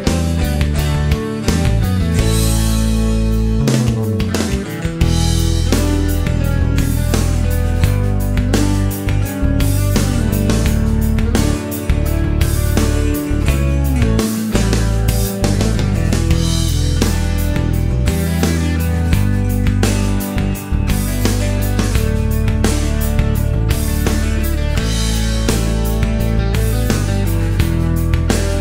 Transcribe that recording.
(no speech)